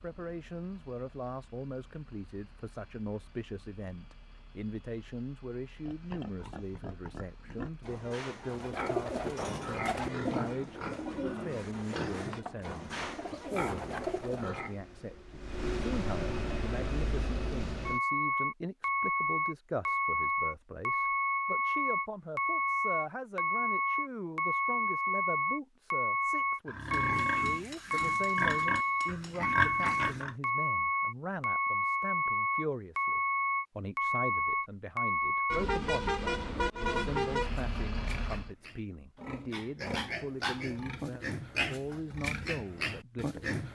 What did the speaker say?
Preparations were at last almost completed for such an auspicious event. Invitations were issued numerously for the reception to be held at Dilworth Castle, and the marriage was sparingly during the ceremony. All of which were mostly accepted. Soon, however, the magnificent king conceived an inexplicable disgust for his birthplace. "But she upon her foot, sir, has a granite shoe, the strongest leather boot, sir, 6 would soon do." At the same moment, in rushed the captain and his men, and ran at them, stamping furiously. On each side of it, and behind it, rode the bodyguard, with cymbals clapping and trumpets pealing. He did fully believe that all is not gold that glitters.